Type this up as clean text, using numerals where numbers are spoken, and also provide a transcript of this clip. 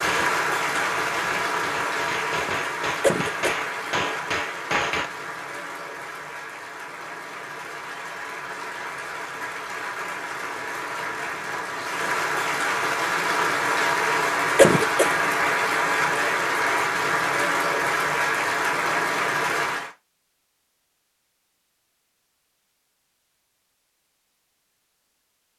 (no speech)